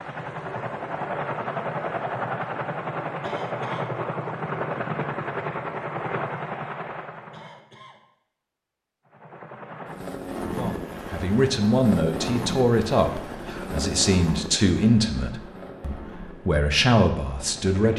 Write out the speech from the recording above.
Having written one note, he tore it up, as it seemed too intimate, where a shower bath stood ready